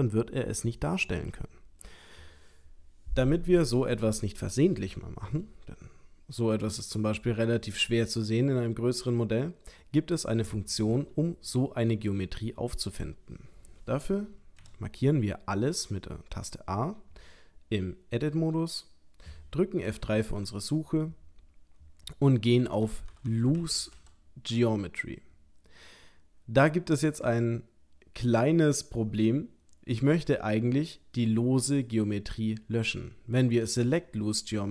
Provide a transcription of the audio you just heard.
dann wird er es nicht darstellen können. Damit wir so etwas nicht versehentlich mal machen, denn so etwas ist zum Beispiel relativ schwer zu sehen in einem größeren Modell, gibt es eine Funktion, um so eine Geometrie aufzufinden. Dafür markieren wir alles mit der Taste A im Edit-Modus, drücken F3 für unsere Suche und gehen auf Loose Geometry. Da gibt es jetzt ein kleines Problem. Ich möchte eigentlich die lose Geometrie löschen. Wenn wir Select Loose Geometry